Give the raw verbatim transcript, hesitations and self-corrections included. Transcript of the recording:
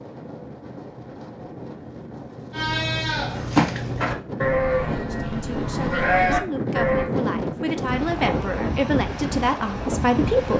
Shall be the person of governor for life, with the title of emperor, if elected to that office by the people.